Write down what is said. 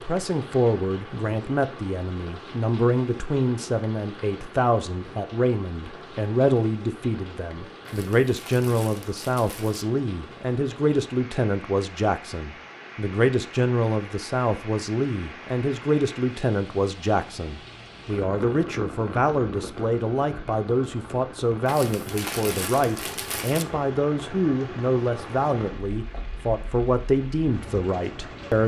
Pressing forward, Grant met the enemy, numbering between 7,000 and 8,000 at Raymond, and readily defeated them. The greatest general of the South was Lee, and his greatest lieutenant was Jackson. The greatest general of the South was Lee, and his greatest lieutenant was Jackson. We are the richer for valor displayed alike by those who fought so valiantly for the right, and by those who, no less valiantly, fought for what they deemed the right.